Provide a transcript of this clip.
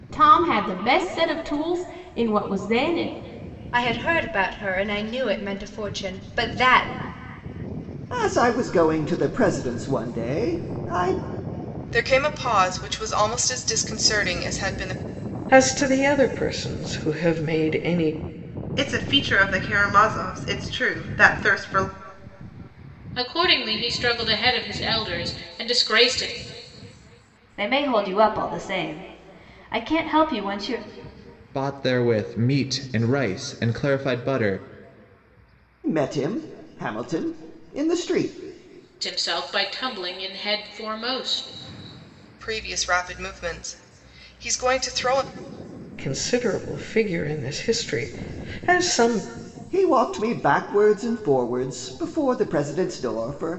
Tom had the best set of tools in what was then. I had heard about her, and I knew it meant a fortune, but that... As I was going to the president's one day, There came a pause which was almost as disconcerting as had been the... As to the other persons who have made any... It's a feature of the Karamazovs, it's true, that thirst for... Accordingly, he struggled ahead of his elders and disgraced it. They may hold you up all the same. I can't help you once you're... Bought therewith meat and rice and clarified butter. Met him, Hamilton, in the street. Himself by tumbling in head foremost. Previous rapid movements. He's going to throw a considerable figure in this history. As some... He walked me backwards and forwards before the president's door for